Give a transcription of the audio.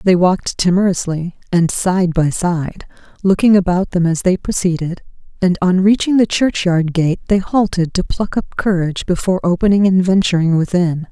They walked timorously and side by side, looking about them as they proceeded, and on reaching the churchyard gate they halted to pluck up courage before opening and venturing within.